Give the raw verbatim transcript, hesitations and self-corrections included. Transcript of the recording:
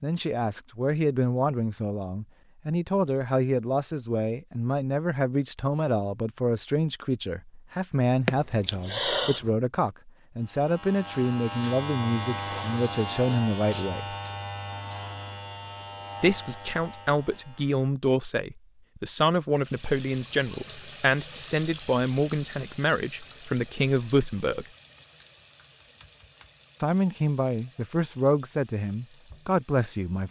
Then she asked where he had been wandering so long, and he told her how he had lost his way, and might never have reached home at all but for a strange creature, half man half hedgehog, which rode a cock, and sat up in a tree making lovely music, and which had shown him the right way. This was Count Albert Guillaume d'Orsay, the son of one of Napoleon's generals, and descended by a morganatic marriage from the King of Württemberg. Simon came by. The first rogue said to him, "God bless you, my